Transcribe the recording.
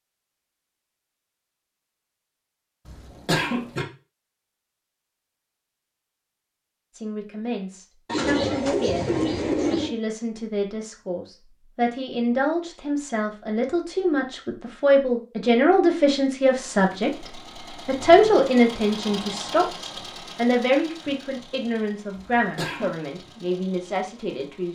Recommenced, touched Olivia as she listened to their discourse, that he indulged himself a little too much with the foible, a general deficiency of subject, a total inattention to stops, and a very frequent ignorance of grammar. Government may be necessitated to